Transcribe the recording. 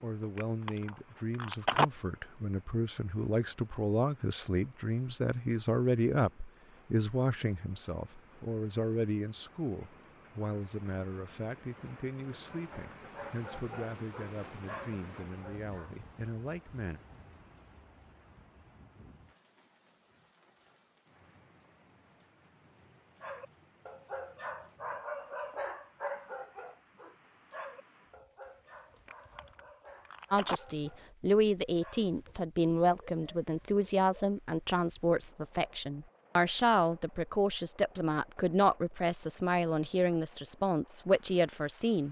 or the well-named dreams of comfort, when a person who likes to prolong his sleep dreams that he's already up, is washing himself, or is already in school, while as a matter of fact he continues sleeping, hence would rather get up in a dream than in reality. In a like manner, Majesty, Louis XVIII had been welcomed with enthusiasm and transports of affection. Marshal, the precocious diplomat, could not repress a smile on hearing this response, which he had foreseen.